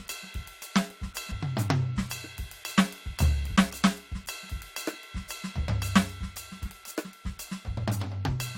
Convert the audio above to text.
(no speech)